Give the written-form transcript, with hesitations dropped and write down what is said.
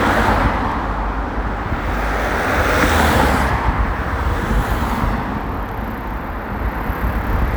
(no speech)